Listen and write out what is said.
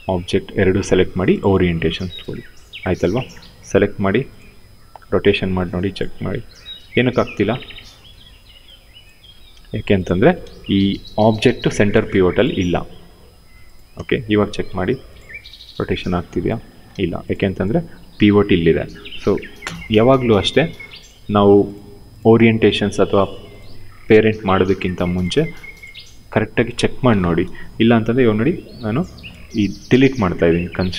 Object ಎರಡು select ಮಾಡಿ orientation ಕೊಡಿ ಆಯ್ತಲ್ವಾ. ಸೆಲೆಕ್ಟ್ ಮಾಡಿ ರೊಟೇಷನ್ ಮಾಡಿ ನೋಡಿ, ಚೆಕ್ ಮಾಡಿ. ಏನಕ್ಕಾಗ್ತಿಲ್ಲ? ಯಾಕೆ ಅಂತಂದರೆ ಈ ಆಬ್ಜೆಕ್ಟು ಸೆಂಟರ್ ಪಿವೋಟಲ್ಲಿ ಇಲ್ಲ. ಓಕೆ, ಇವಾಗ ಚೆಕ್ ಮಾಡಿ ರೊಟೇಷನ್ ಆಗ್ತಿದೆಯಾ? ಇಲ್ಲ. ಯಾಕೆ ಅಂತಂದರೆ ಪಿವೋಟ್ ಇಲ್ಲಿದೆ. ಸೊ ಯಾವಾಗಲೂ ಅಷ್ಟೇ, ನಾವು ಓರಿಯೆಂಟೇಷನ್ಸ್ ಅಥವಾ ಪೇರೆಂಟ್ ಮಾಡೋದಕ್ಕಿಂತ ಮುಂಚೆ ಕರೆಕ್ಟಾಗಿ ಚೆಕ್ ಮಾಡಿ ನೋಡಿ. ಇಲ್ಲ ಅಂತಂದರೆ ಇವಾಗ ನೋಡಿ ನಾನು ಈ ಡಿಲೀಟ್ ಮಾಡ್ತಾಯಿದ್ದೀನಿ